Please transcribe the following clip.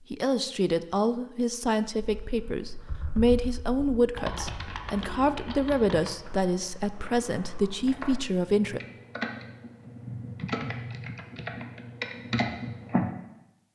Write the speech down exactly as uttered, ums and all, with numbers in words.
He illustrated all his scientific papers, made his own woodcuts, and carved the reredos that is at present the chief feature of interest.